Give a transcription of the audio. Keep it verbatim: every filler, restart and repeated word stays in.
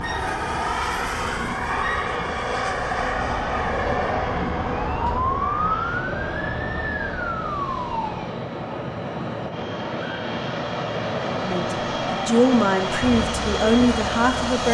Dual mine proved to be only the half of a